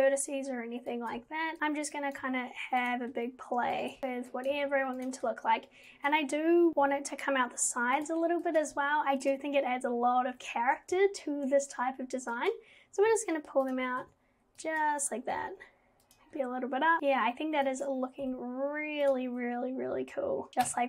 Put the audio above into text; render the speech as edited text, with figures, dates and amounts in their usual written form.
vertices or anything like that. I'm just going to kind of have a big play with whatever I want them to look like. And I do want it to come out the sides a little bit as well. I do think it adds a lot of character to this type of design. So we're just going to pull them out just like that. Maybe a little bit up. Yeah, I think that is looking really, really, really cool. Just like